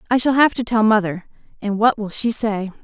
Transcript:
I shall have to tell Mother, and what will she say?